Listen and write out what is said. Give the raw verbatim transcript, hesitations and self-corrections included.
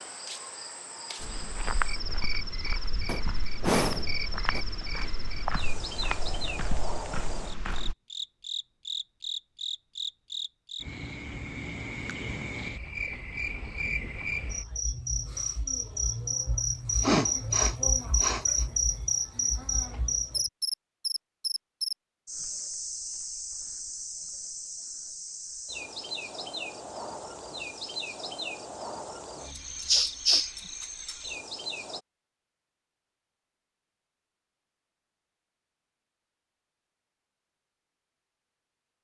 (no speech)